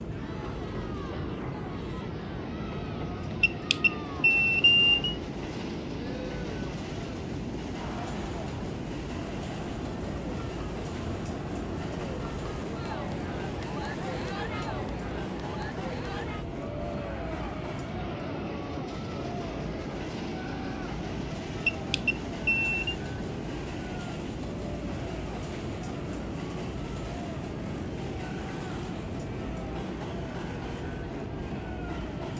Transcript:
(no speech)